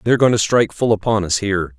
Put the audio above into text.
They're going to strike full upon us here.